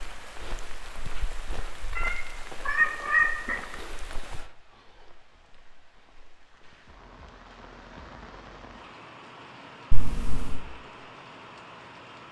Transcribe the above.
(no speech)